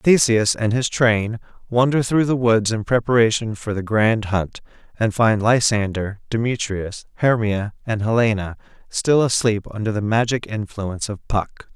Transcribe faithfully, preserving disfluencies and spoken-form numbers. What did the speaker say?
Theseus and his train wander through the woods in preparation for the grand hunt, and find Lysander, Demetrius, Hermia, and Helena still asleep under the magic influence of Puck.